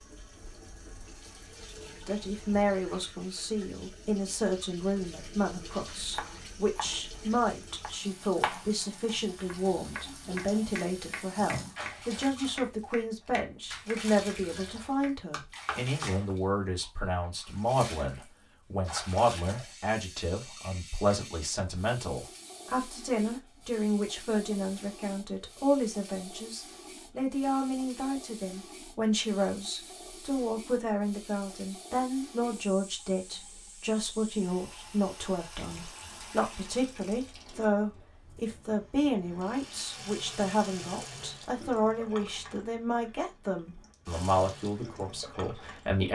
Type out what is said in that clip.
that if Mary was concealed in a certain room at Mother Cross, which might, she thought, be sufficiently warmed and ventilated for help, the judges of the Queen's Bench would never be able to find her. In England, the word is pronounced maudlin, whence maudlin, adjective, unpleasantly sentimental. After dinner, during which Ferdinand recounted all his adventures, Lady Armine invited him, when she rose, to walk with her in the garden. Then Lord George did just what he ought not to have done. Not particularly, though, if there be any rights, which they haven't got, I thoroughly wish that they might get them. The molecule, the corpuscle, and the